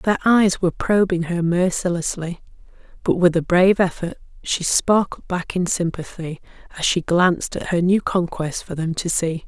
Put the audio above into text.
Their eyes were probing her mercilessly, but with a brave effort, she sparkled back in sympathy as she glanced at her new conquest for them to see.